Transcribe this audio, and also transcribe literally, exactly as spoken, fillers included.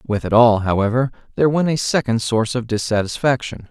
With it all, however, there went a second source of dissatisfaction.